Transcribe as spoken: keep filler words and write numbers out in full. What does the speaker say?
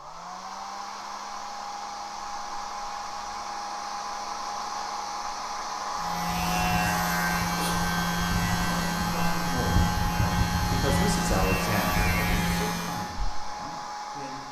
Because this is Alexander.